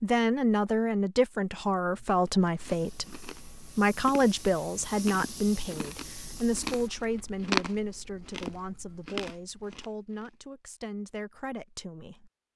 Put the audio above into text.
Then another and a different horror fell to my fate. My college bills had not been paid, and the school tradesmen who administered to the wants of the boys were told not to extend their credit to me.